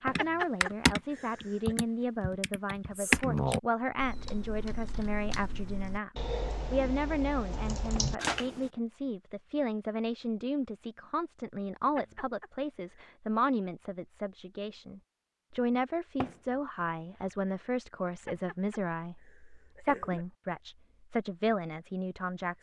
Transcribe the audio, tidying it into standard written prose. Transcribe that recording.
Half an hour later, Elsie sat reading in the abode of the vine-covered porch, while her aunt enjoyed her customary after-dinner nap. We have never known, and can but faintly conceive, the feelings of a nation doomed to see constantly in all its public places the monuments of its subjugation. Joy never feasts so high as when the first course is of misery. Suckling, wretch, such a villain as he knew Tom Jackson